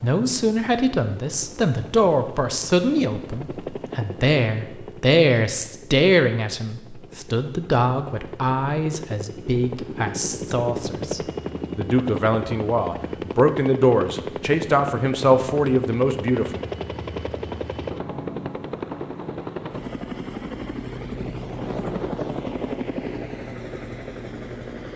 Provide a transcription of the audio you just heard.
No sooner had he done this than the door burst suddenly open, and there, staring at him, stood the dog with eyes as big as saucers. The Duke of Valentinois broke in the doors, chased out for himself 40 of the most beautiful.